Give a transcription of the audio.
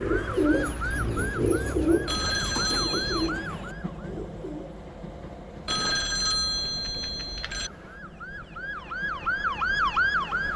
(no speech)